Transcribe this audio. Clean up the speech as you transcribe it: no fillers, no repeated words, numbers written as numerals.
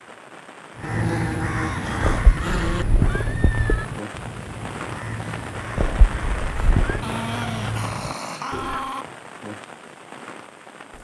(no speech)